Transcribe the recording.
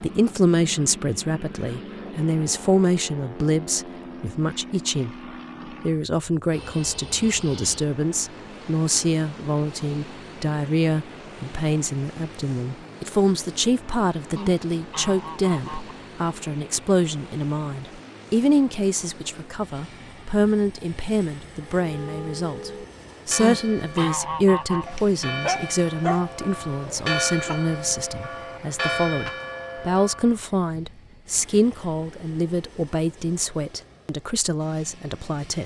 The inflammation spreads rapidly, and there is formation of blebs with much itching. There is often great constitutional disturbance, nausea, vomiting, diarrhea, and pains in the abdomen. It forms the chief part of the deadly choke damp after an explosion in a mine. Even in cases which recover, permanent impairment of the brain may result. Certain of these irritant poisons exert a marked influence on the central nervous system, as the following: bowels confined, skin cold and livid or bathed in sweat, and to crystallize and apply tests.